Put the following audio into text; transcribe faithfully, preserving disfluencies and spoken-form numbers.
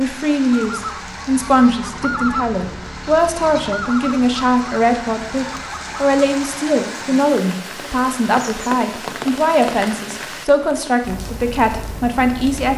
freely used, and sponges dipped in tallow. Worse torture than giving a shark a red-hot hook, or a lazy steel, cannoli, fastened up with bag, and wire fences so constructed that the cat might find easy access